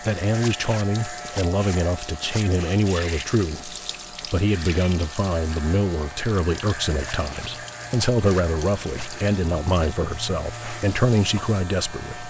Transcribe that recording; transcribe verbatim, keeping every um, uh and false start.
That Anne was charming and loving enough to chain him anywhere was true, but he had begun to find the mill work terribly irksome at times, and held her rather roughly, Anne did not mind for herself. In turning she cried desperately,